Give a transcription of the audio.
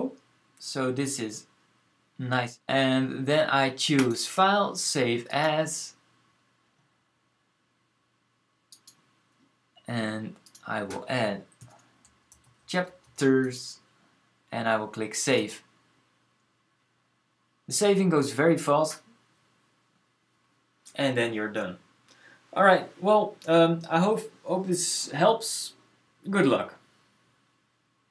So this is nice. And then I choose File, Save As, and I will add chapters, and I will click Save. The saving goes very fast, and then you're done. Alright, well, I hope this helps. Good luck.